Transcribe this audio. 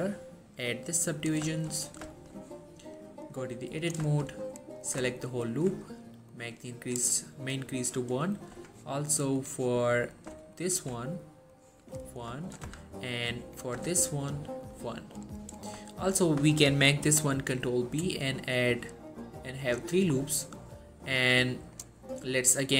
add the subdivisions, go to the edit mode, select the whole loop, make the main increase to 1. Also for this one 1, and for this one 1. Also we can make this one Control B and add and have 3 loops, and let's again